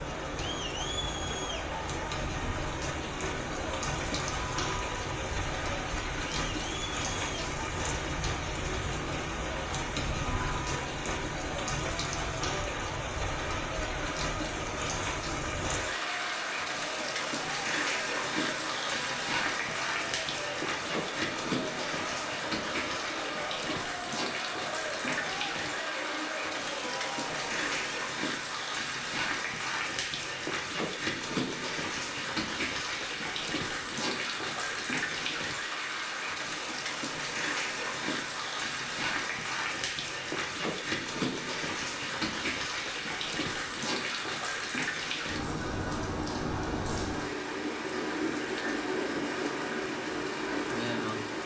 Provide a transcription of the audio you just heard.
(no speech)